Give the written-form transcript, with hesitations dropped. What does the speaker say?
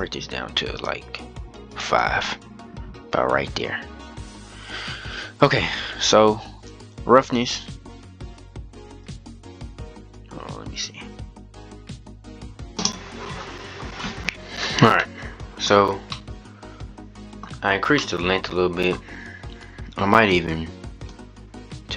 Break this down to like 5, about right there. Okay, so roughness. Oh, let me see. Alright, so I increased the length a little bit. I might even